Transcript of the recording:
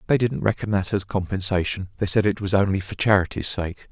They didn't reckon that as compensation. They said it was only for charity's sake.